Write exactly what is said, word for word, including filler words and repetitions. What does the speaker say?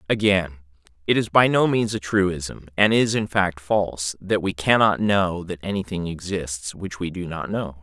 Again, it is by no means a truism, and is in fact false, that we cannot know that anything exists which we do not know.